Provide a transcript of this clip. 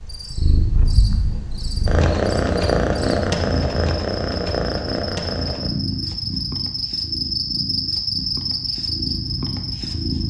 (no speech)